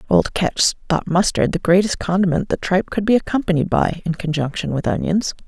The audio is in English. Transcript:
Old Ketch thought mustard the greatest condiment that tripe could be accompanied by in conjunction with onions.